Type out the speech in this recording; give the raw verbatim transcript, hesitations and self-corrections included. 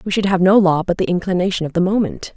We should have no law but the inclination of the moment.